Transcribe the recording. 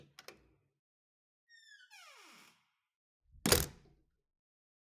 (no speech)